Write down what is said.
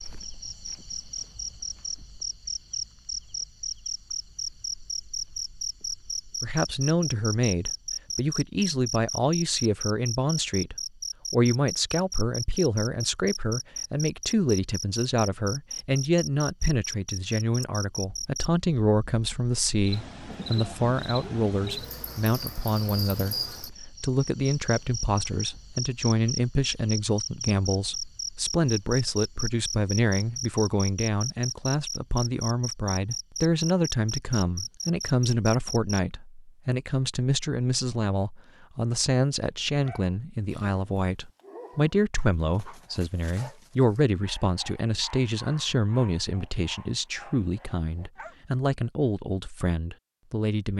Perhaps known to her maid, but you could easily buy all you see of her in Bond Street. Or you might scalp her and peel her and scrape her and make 2 Lady Tippenses out of her, and yet not penetrate to the genuine article. A taunting roar comes from the sea, and the far-out rollers mount upon one another, to look at the entrapped impostors, and to join in impish and exultant gambols. Splendid bracelet produced by Veneering before going down and clasped upon the arm of bride. There is another time to come, and it comes in about a fortnight, and it comes to Mr. and Mrs. Lamel on the sands at Shanglin in the Isle of Wight. "My dear Twemlow," says Veneering, "your ready response to Anastasia's unceremonious invitation is truly kind, and like an old friend." The lady demands